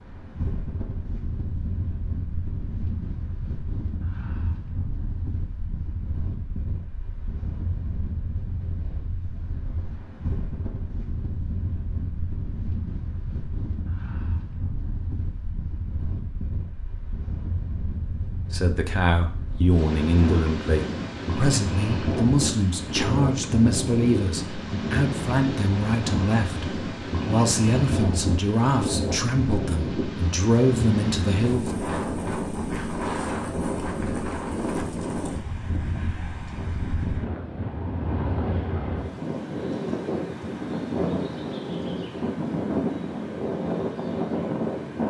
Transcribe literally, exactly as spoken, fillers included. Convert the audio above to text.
said the cow, yawning indolently. Presently, the Muslims charged the misbelievers and outflanked them right and left, whilst the elephants and giraffes trampled them and drove them into the hills.